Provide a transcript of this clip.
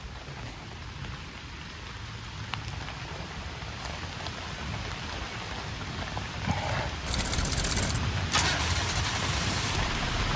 (no speech)